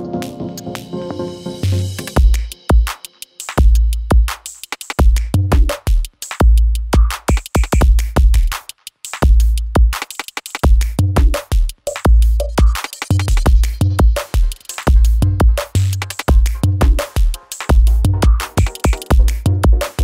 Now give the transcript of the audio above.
(no speech)